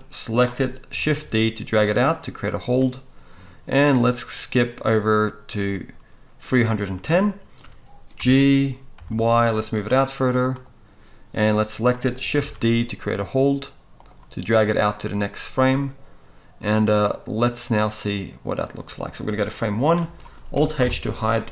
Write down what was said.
select it, Shift D to drag it out to create a hold. And let's skip over to 310. G, Y, let's move it out further. And let's select it, Shift D to create a hold, to drag it out to the next frame. And let's now see what that looks like. So we're gonna go to frame 1, Alt H to hide